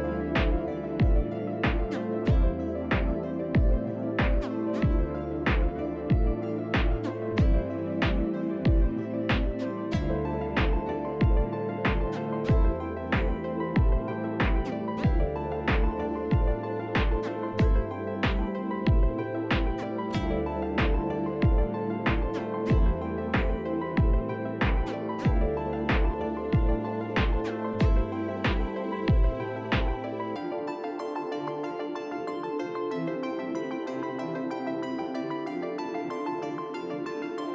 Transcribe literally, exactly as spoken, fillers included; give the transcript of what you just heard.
(no speech)